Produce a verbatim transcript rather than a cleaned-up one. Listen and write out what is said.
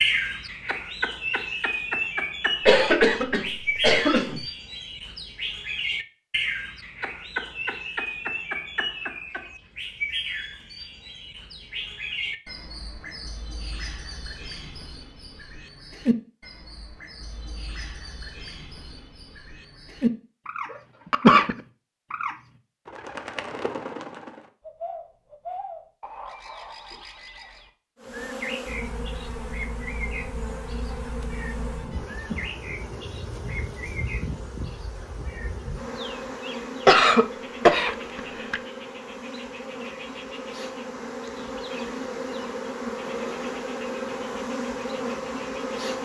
(no speech)